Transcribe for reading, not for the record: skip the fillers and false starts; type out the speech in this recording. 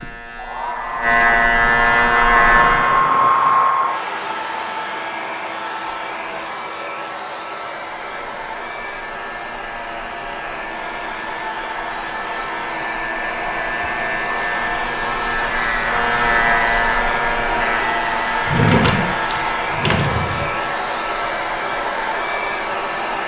(no speech)